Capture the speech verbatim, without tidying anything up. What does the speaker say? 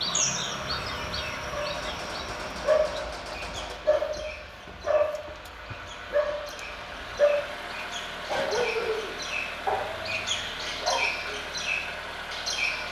(no speech)